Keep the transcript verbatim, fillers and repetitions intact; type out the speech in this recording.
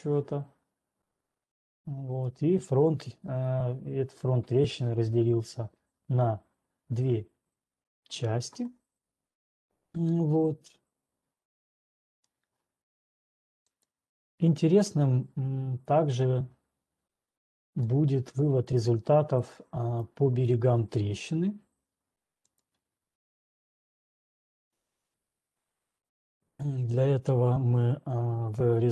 что-то. Вот, и фронт, этот фронт трещины разделился на две части. Вот. Интересным также будет вывод результатов по берегам трещины. Для этого мы в